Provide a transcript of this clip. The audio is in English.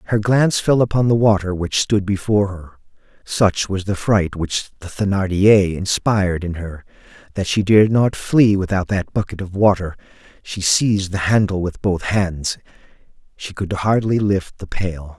Her glance fell upon the water which stood before her. Such was the fright which the Thénardier inspired in her, that she dared not flee without that bucket of water. She seized the handle with both hands. She could hardly lift the pail.